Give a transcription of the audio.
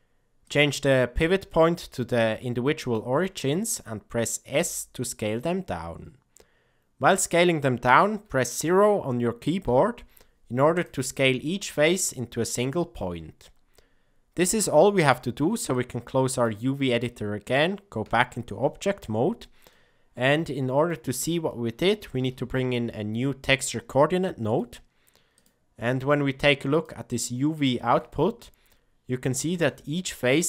Change the pivot point to the individual origins and press S to scale them down. While scaling them down, press 0 on your keyboard in order to scale each face into a single point. This is all we have to do, so we can close our UV editor again, go back into object mode, and in order to see what we did, we need to bring in a new texture coordinate node. And when we take a look at this UV output, you can see that each face